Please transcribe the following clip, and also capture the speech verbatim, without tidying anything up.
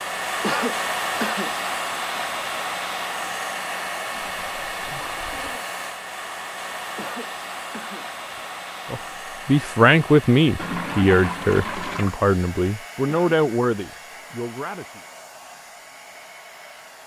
Be frank with me, he urged her, unpardonably. We're no doubt worthy. Your gratitude.